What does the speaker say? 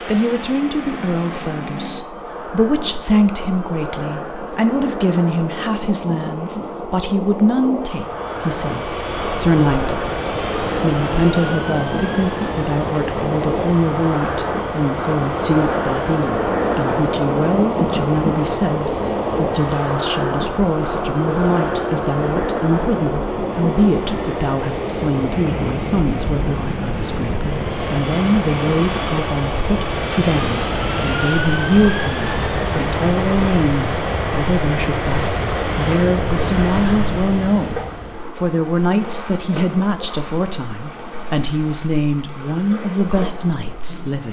Then he returned to the Earl Fergus. The which thanked him greatly, and would have given him half his lands, but he would none take. He said, Sir knight, we repenteth of thy sickness, for thou art called a fool of a knight, and so it seemeth by thee. And wit ye well it shall never be said that Sir Darras shall destroy such a noble knight as thou art in prison, albeit that thou hast slain 3 of my sons, wherefore I was greatly. And then they rode both on foot to them, and bade them yield them, and tell their names, ever they should die. There was Sir Marhaus well known, for there were knights that he had matched aforetime, and he was named one of the best knights living.